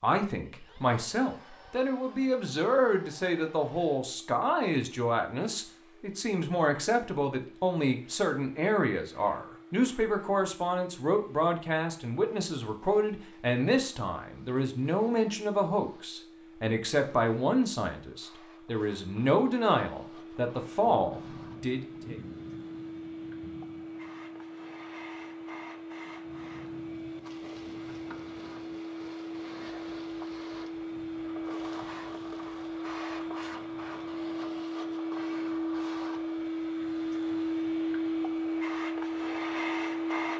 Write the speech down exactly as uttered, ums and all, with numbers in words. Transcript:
I think, myself, that it would be absurd to say that the whole sky is gelatinous. It seems more acceptable that only certain areas are. Newspaper correspondents wrote broadcast and witnesses were quoted, and this time there is no mention of a hoax, and except by one scientist, there is no denial that the fall did take place.